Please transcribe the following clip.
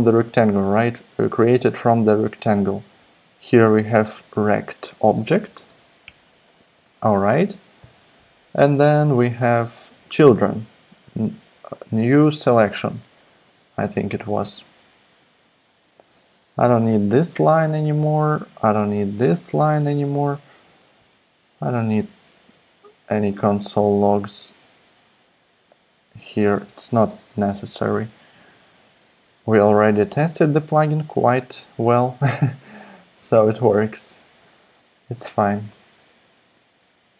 the rectangle, right? Created from the rectangle. Here we have rect object. Alright. And then we have children. New selection. I think it was. I don't need this line anymore. I don't need this line anymore. I don't need any console logs here. It's not necessary. We already tested the plugin quite well, so it works. It's fine.